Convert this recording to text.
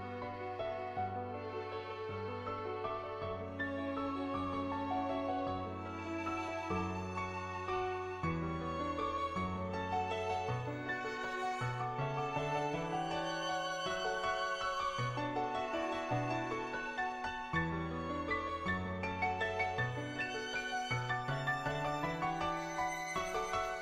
(no speech)